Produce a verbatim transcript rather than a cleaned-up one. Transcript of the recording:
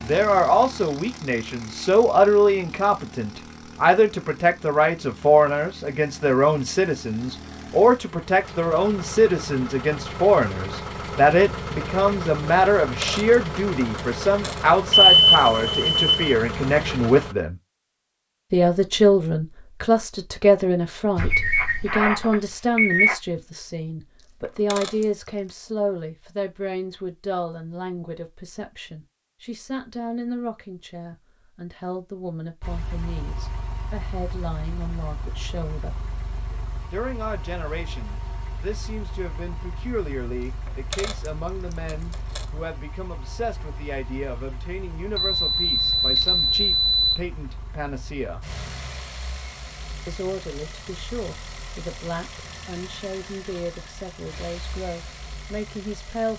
There are also weak nations so utterly incompetent either to protect the rights of foreigners against their own citizens, or to protect their own citizens against foreigners, that it becomes a matter of sheer duty for some outside power to interfere in connection with them. The other children, clustered together in affright, began to understand the mystery of the scene, but the ideas came slowly, for their brains were dull and languid of perception. She sat down in the rocking chair and held the woman upon her knees, her head lying on Margaret's shoulder. During our generation, this seems to have been peculiarly the case among the men who have become obsessed with the idea of obtaining universal peace by some cheap patent panacea. Disorderly, to be sure, with a black, unshaven beard of several days' growth, making his pale